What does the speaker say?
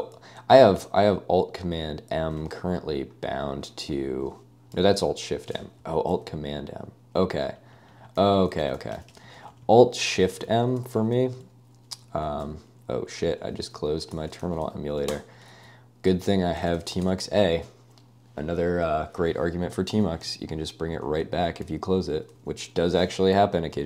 I have Alt-Command-M currently bound to, no, that's Alt-Shift-M. Oh, Alt-Command-M. Okay. Okay. Alt-Shift-M for me. Oh shit, I just closed my terminal emulator. Good thing I have tmux-A. Another great argument for tmux. You can just bring it right back if you close it, which does actually happen occasionally.